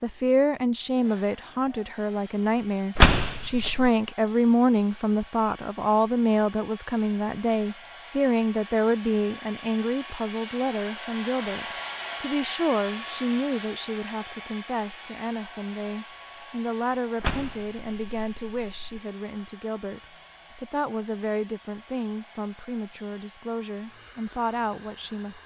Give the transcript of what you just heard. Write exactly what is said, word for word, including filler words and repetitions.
The fear and shame of it haunted her like a nightmare. She shrank every morning from the thought of all the mail that was coming that day, fearing that there would be an angry, puzzled letter from Gilbert. To be sure, she knew that she would have to confess to Anna some day, and the latter repented and began to wish she had written to Gilbert. But that was a very different thing from premature disclosure, and thought out what she must